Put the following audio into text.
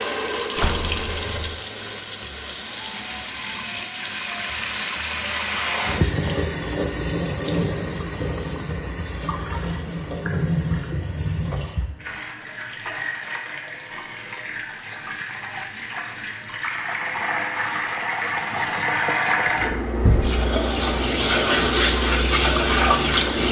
(no speech)